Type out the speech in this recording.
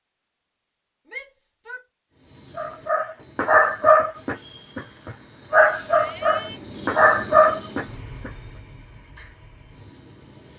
(no speech)